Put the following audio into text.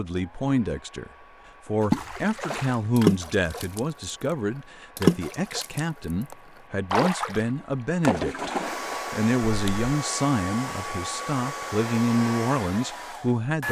Poindexter, for after Calhoun's death it was discovered that the ex-captain had once been a Benedict, and there was a young scion of his stock living in New Orleans who had